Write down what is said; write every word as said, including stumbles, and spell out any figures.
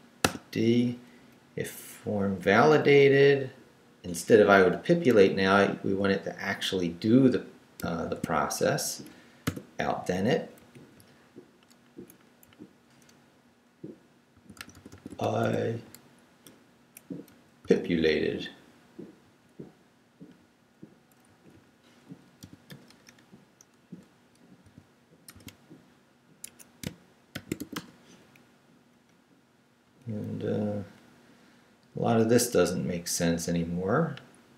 D, if form validated, instead of I would populate now, we want it to actually do the, uh, the process. Outdent it. I populated. And uh, a lot of this doesn't make sense anymore.